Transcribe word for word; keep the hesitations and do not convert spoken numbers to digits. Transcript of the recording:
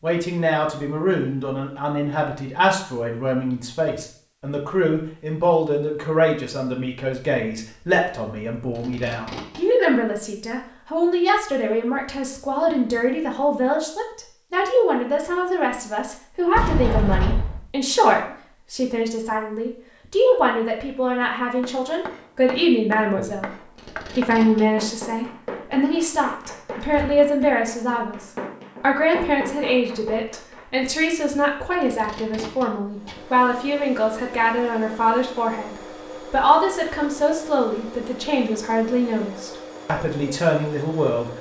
waiting now to be marooned on an uninhabited asteroid roaming in space. And the crew, emboldened and courageous under Miko's gaze, leapt on me and bore me down. You remember, Lisita, how only yesterday we remarked how squalid and dirty the whole village looked? Now do you wonder that some of the rest of us, who have to think of money... In short, she finished decidedly, do you wonder that people are not having children? Good evening, mademoiselle, he finally managed to say, and then he stopped, apparently as embarrassed as I was. Our grandparents had aged a bit, and Teresa was not quite as active as formerly, while a few wrinkles had gathered on her father's forehead. But all this had come so slowly that the change was hardly noticed. Rapidly turning little world